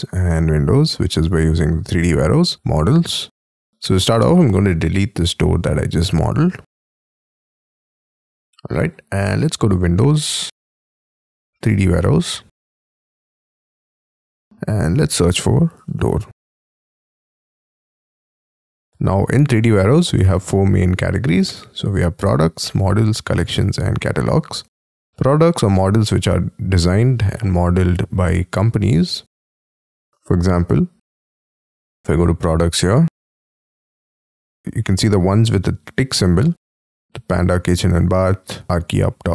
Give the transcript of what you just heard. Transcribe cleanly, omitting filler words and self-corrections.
and Windows, which is by using the 3D arrows, models. So to start off, I'm going to delete this door that I just modeled. All right, and let's go to Windows, 3D arrows, and let's search for door. Now in 3D arrows, we have 4 main categories. So we have products, models, collections, and catalogs. Products are models which are designed and modeled by companies. For example, if I go to products here, you can see the ones with the tick symbol, the Panda Kitchen and Bath, Arki Up Top.